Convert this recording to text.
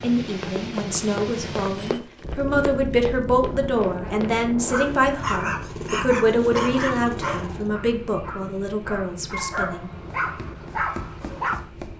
In the evening, when snow was falling, her mother would bid her bolt the door, and then, sitting by the hearth, the good widow would read aloud to her from a big book while the little girls were spinning.